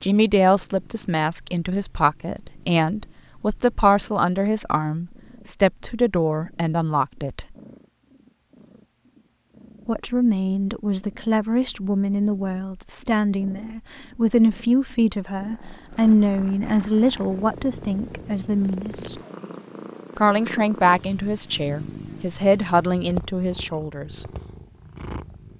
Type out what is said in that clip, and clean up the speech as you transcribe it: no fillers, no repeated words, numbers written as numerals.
Jimmie Dale slipped his mask into his pocket and, with the parcel under his arm, stepped to the door and unlocked it. What remained was the cleverest woman in the world standing there within a few feet of her and knowing as little what to think as the meanest. Carling shrank back into his chair, his head huddling into his shoulders.